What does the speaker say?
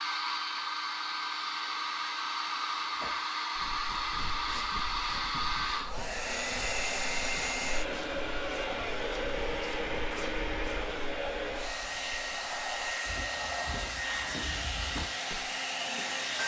(no speech)